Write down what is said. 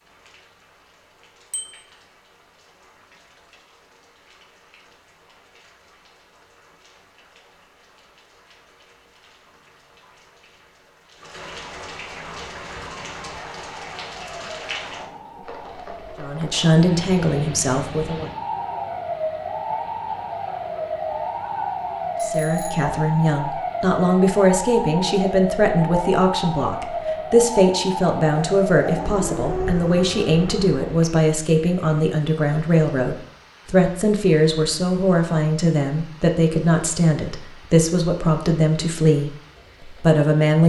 John had shunned entangling himself with a wife. Sarah Catherine Young. Not long before escaping, she had been threatened with the auction block. This fate she felt bound to avert if possible, and the way she aimed to do it was by escaping on the Underground Railroad. Threats and fears were so horrifying to them that they could not stand it. This was what prompted them to flee. But of a manly